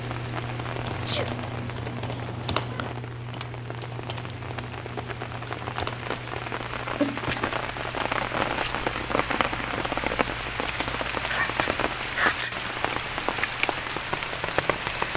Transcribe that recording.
(no speech)